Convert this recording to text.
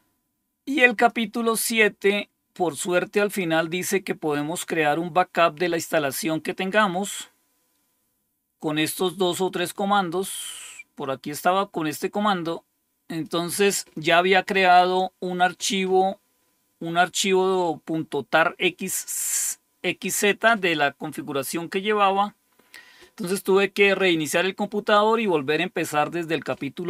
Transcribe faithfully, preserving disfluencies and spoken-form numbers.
Y el capítulo siete, por suerte al final dice que podemos crear un backup de la instalación que tengamos con estos dos o tres comandos. Por aquí estaba con este comando. Entonces ya había creado un archivo, un archivo .tarxz de la configuración que llevaba. Entonces tuve que reiniciar el computador y volver a empezar desde el capítulo